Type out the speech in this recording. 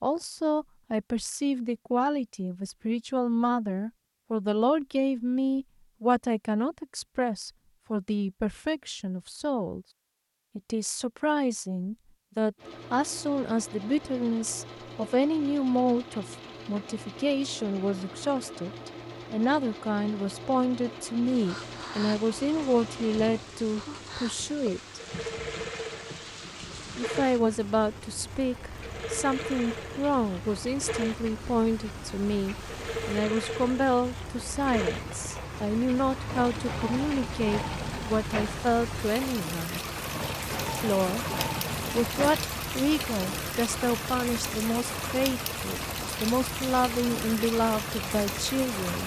Also, I perceive the quality of a spiritual mother, for the Lord gave me what I cannot express for the perfection of souls. It is surprising that as soon as the bitterness of any new mode of mortification was exhausted, another kind was pointed to me, and I was inwardly led to pursue it. If I was about to speak, something wrong was instantly pointed to me, and I was compelled to silence. I knew not how to communicate what I felt to anyone. Lord, with what rigor dost thou punish the most faithful, the most loving and beloved of thy children?